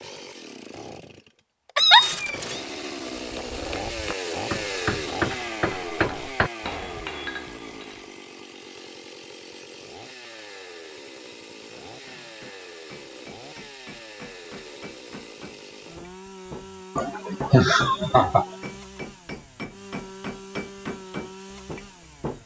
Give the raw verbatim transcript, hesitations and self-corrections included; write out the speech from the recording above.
(no speech)